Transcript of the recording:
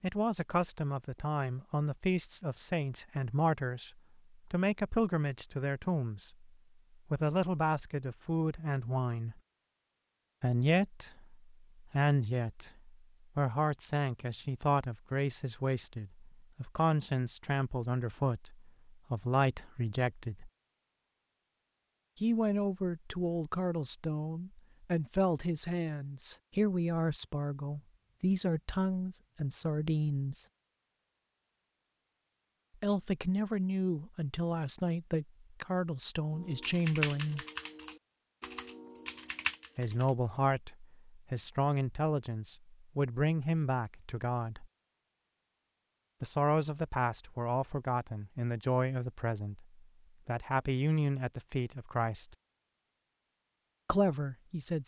It was a custom of the time, on the feasts of saints and martyrs, to make a pilgrimage to their tombs, with a little basket of food and wine. And yet, her heart sank as she thought of graces wasted, of conscience trampled underfoot, of light rejected. He went over to old Cardlestone and felt his hands. Here we are, Spargo. These are tongues and sardines. Elphick never knew until last night that Cardlestone is Chamberlain. His noble heart, his strong intelligence, would bring him back to God. The sorrows of the past were all forgotten in the joy of the present, that happy union at the feet of Christ. Clever, he said